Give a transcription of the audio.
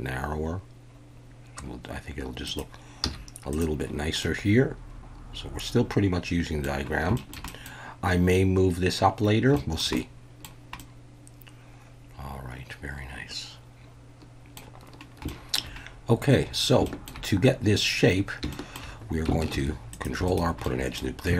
narrower. I think it'll just look a little bit nicer here. So we're still pretty much using the diagram. I may move this up later. We'll see. All right, very nice. Okay, so to get this shape, we are going to Control R, put an edge loop there.